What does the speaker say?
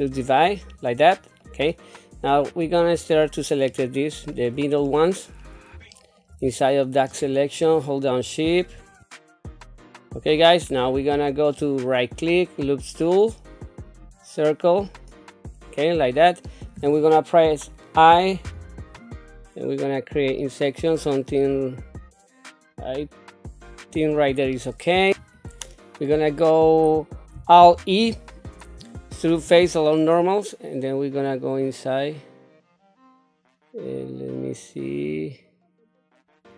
divide like that. Okay, now we're gonna start to select this, the middle ones. Inside of that selection, hold down Shift. Okay guys, now we're gonna go to right click, loops tool, circle, okay, like that, and we're gonna press I, and we're gonna create in section something. I think right there is okay. We're gonna go Alt E, through face along normals, and then we're gonna go inside. Let me see.